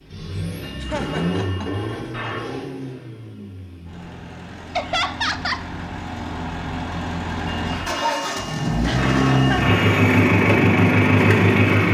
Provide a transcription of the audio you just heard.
(no speech)